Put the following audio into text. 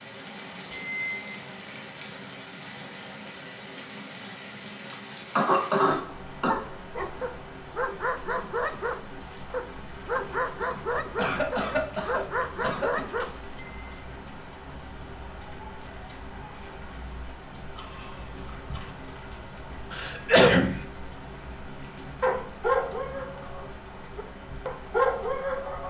(no speech)